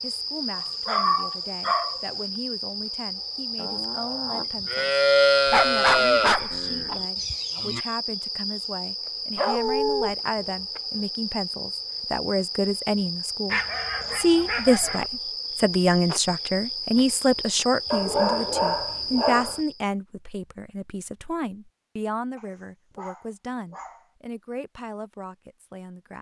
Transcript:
His schoolmaster told me the other day that when he was only 10, he made his own lead pencils, picking up pieces of sheet lead, which happened to come his way, and hammering the lead out of them and making pencils that were as good as any in the school. "See, this way," said the young instructor, and he slipped a short fuse into the tube and fastened the end with paper and a piece of twine. Beyond the river, the work was done, and a great pile of rockets lay on the grass.